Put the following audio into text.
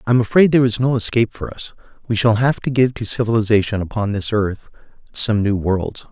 I'm afraid there is no escape for us. We shall have to give to civilization upon this earth some new worlds.